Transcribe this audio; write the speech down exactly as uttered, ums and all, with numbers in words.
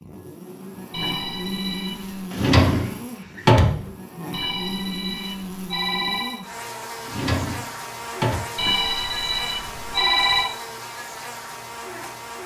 (no speech)